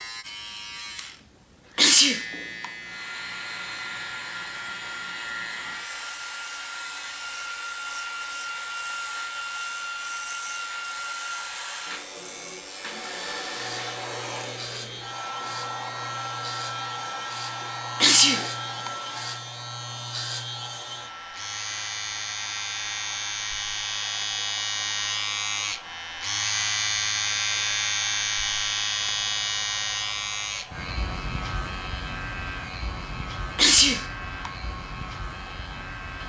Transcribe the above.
(no speech)